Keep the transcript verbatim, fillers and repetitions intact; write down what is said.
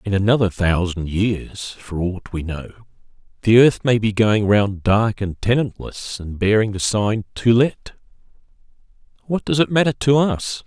In another thousand years, for aught we know, the earth may be going round dark and tenantless and bearing the sign "To Let." What does it matter to us?